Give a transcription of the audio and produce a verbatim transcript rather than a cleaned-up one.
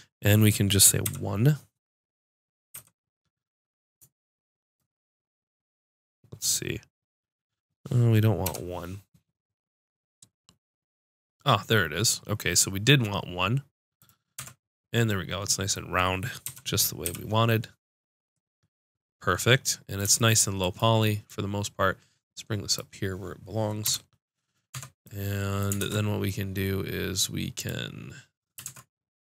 And we can just say one. Let's see. Oh, we don't want one. Oh, there it is. Okay, so we did want one. And there we go. It's nice and round, just the way we wanted. Perfect. And it's nice and low poly for the most part. Let's bring this up here where it belongs. And then what we can do is we can